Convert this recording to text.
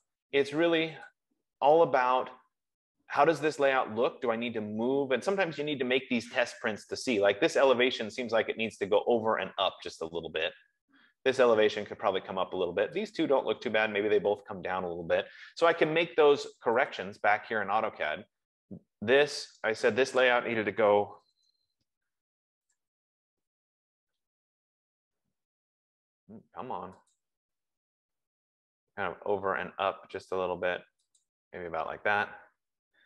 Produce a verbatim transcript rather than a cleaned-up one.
it's really all about, how does this layout look? Do I need to move? And sometimes you need to make these test prints to see, like this elevation seems like it needs to go over and up just a little bit. This elevation could probably come up a little bit. These two don't look too bad. Maybe they both come down a little bit. So I can make those corrections back here in AutoCAD. This, I said this layout needed to go come on, kind of over and up just a little bit, maybe about like that.